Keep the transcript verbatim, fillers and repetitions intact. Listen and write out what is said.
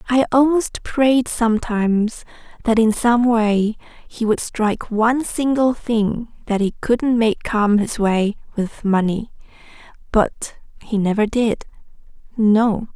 I almost prayed sometimes that in some way he would strike one single thing that he couldn't make come his way with money. But he never did. No.